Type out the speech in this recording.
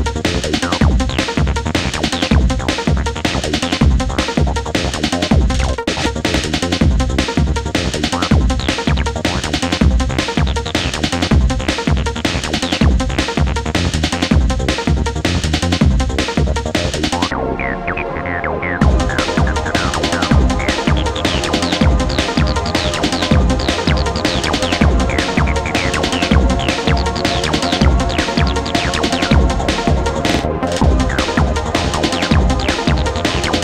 (no speech)